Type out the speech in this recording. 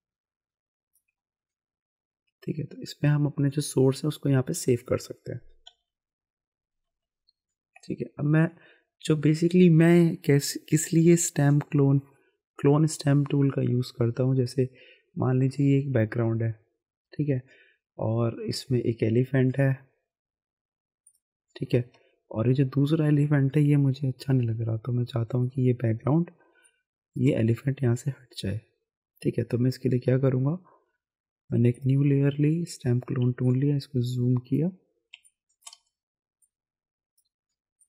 ठीक है, तो इसमें हम अपने जो सोर्स है उसको यहाँ पे सेव कर सकते हैं। ठीक है, अब मैं जो बेसिकली मैं किस लिए स्टैम्प क्लोन स्टैम्प टूल का यूज़ करता हूँ। जैसे मान लीजिए ये एक बैकग्राउंड है, ठीक है, और इसमें एक एलिफेंट है, ठीक है, और ये जो दूसरा एलिफेंट है ये मुझे अच्छा नहीं लग रहा, तो मैं चाहता हूँ कि ये बैकग्राउंड, ये एलिफेंट यहाँ से हट जाए। ठीक है, तो मैं इसके लिए क्या करूँगा, मैंने एक न्यू लेयर ली, स्टैम्प क्लोन टूल लिया, इसको जूम किया,